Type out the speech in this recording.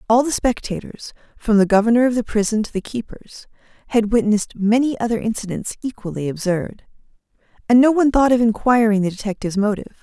All the spectators, from the governor of the prison to the keepers, had witnessed many other incidents equally absurd, and no one thought of inquiring the detective's motive.